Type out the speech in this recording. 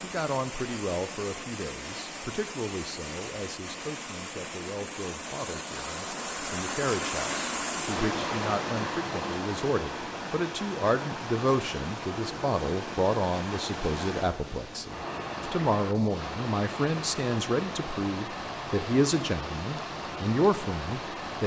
He got on pretty well for a few days, particularly so as his coachman kept a well-filled bottle for him in the carriage house, to which he not unfrequently resorted. But a too ardent devotion to this bottle brought on the supposed apoplexy. Tomorrow morning my friend stands ready to prove that he is a gentleman, and your friend that